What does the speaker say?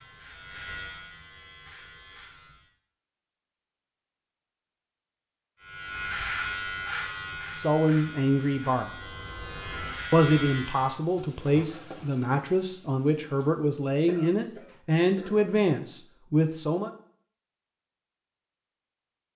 Sullen, angry bark. Was it impossible to place the mattress on which Herbert was laying in it, and to advance with so much